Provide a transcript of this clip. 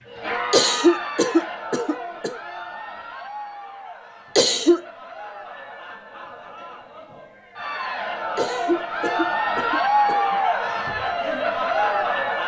(no speech)